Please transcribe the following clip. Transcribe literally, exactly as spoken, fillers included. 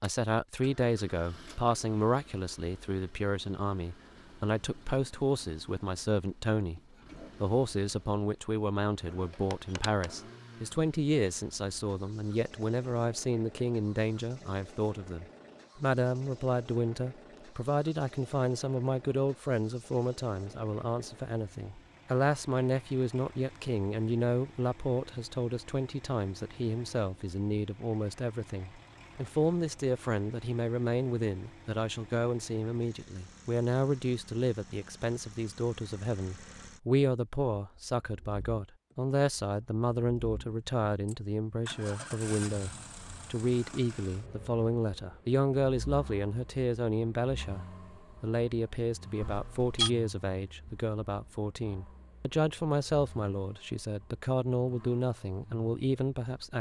I set out three days ago, passing miraculously through the Puritan army, and I took post horses with my servant Tony. The horses upon which we were mounted were bought in Paris. It's twenty years since I saw them, and yet whenever I have seen the king in danger, I have thought of them. Madame, replied De Winter, provided I can find some of my good old friends of former times, I will answer for anything. Alas, my nephew is not yet king, and you know, Laporte has told us twenty times that he himself is in need of almost everything. Inform this dear friend that he may remain within, that I shall go and see him immediately. We are now reduced to live at the expense of these daughters of heaven. We are the poor, succoured by God. On their side, the mother and daughter retired into the embrasure of a window to read eagerly the following letter. The young girl is lovely, and her tears only embellish her. The lady appears to be about forty years of age, the girl about fourteen. I judge for myself, my lord, she said. The cardinal will do nothing, and will even perhaps act